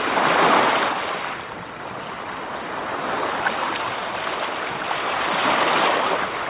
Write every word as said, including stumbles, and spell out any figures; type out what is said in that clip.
(no speech)